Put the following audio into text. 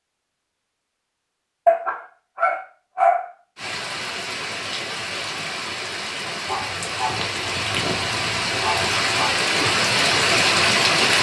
(no speech)